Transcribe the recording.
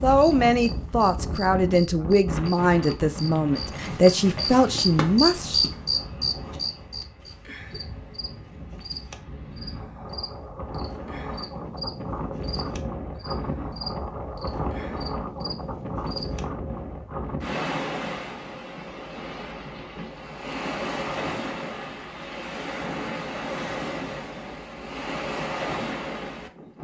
So many thoughts crowded into Wig's mind at this moment that she felt she must...